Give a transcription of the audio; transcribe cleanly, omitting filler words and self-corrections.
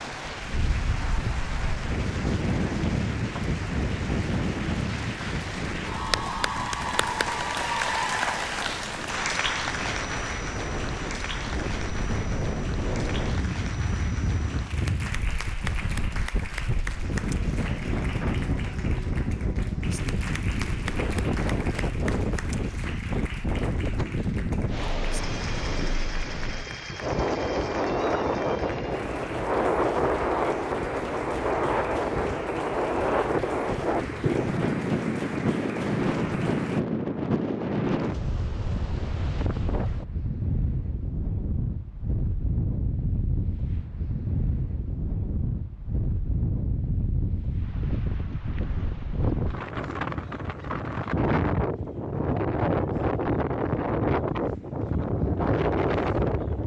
(no speech)